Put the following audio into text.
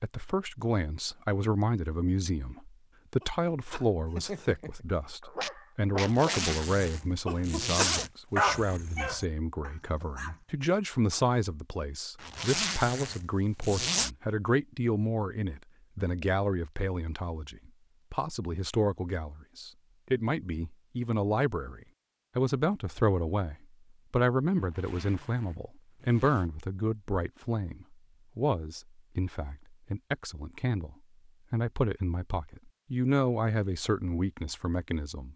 At the first glance, I was reminded of a museum. The tiled floor was thick with dust, and a remarkable array of miscellaneous objects was shrouded in the same gray covering. To judge from the size of the place, this palace of green porcelain had a great deal more in it than a gallery of paleontology, possibly historical galleries. It might be even a library. I was about to throw it away, but I remembered that it was inflammable and burned with a good bright flame, was, in fact, an excellent candle, and I put it in my pocket. You know I have a certain weakness for mechanism,